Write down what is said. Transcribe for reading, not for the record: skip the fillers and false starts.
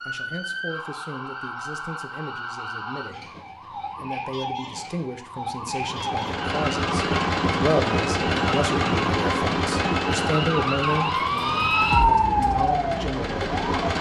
I shall henceforth assume that the existence of images is admitted, and that they are to be distinguished from sensations by their causes, as well as, lesser degree, by their effects, standing of memory, and knowledge generally.